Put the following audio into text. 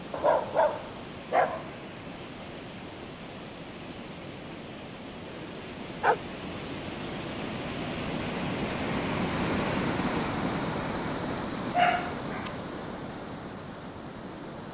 (no speech)